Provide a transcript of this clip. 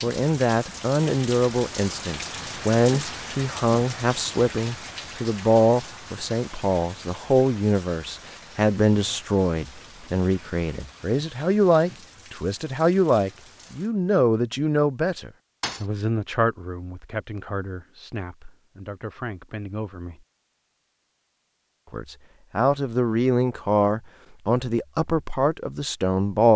were in that unendurable instant when he hung half-slipping to the ball of St. Paul's. The whole universe had been destroyed and recreated. Phrase it how you like, twist it how you like, you know that you know better. I was in the chart room with Captain Carter, Snap, and Dr. Frank bending over me. Out of the reeling car onto the upper part of the stone ball.